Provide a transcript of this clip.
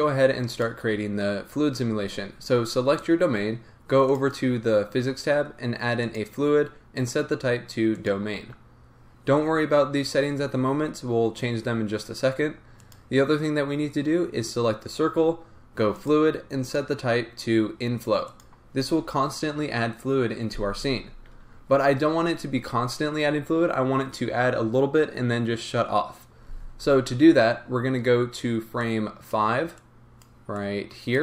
Go ahead and start creating the fluid simulation. So select your domain, go over to the physics tab and add in a fluid and set the type to domain. Don't worry about these settings at the moment, we'll change them in just a second. The other thing that we need to do is select the circle, go fluid and set the type to inflow. This will constantly add fluid into our scene. But I don't want it to be constantly adding fluid, I want it to add a little bit and then just shut off. So to do that, we're going to go to frame 5 right here.